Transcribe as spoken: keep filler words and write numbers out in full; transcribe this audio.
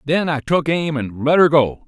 Then I took aim and let her go.